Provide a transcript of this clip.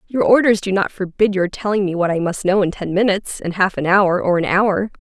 Your orders do not forbid your telling me what I must know in 10 minutes, in half an hour, or an hour.